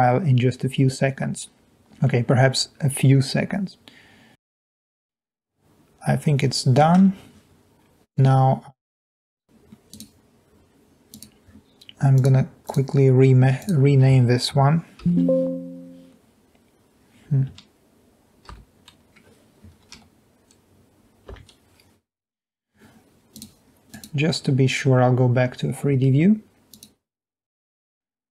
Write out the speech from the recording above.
in just a few seconds. Okay, perhaps a few seconds. I think it's done. Now I'm gonna quickly rename this one. Just to be sure, I'll go back to a 3D view.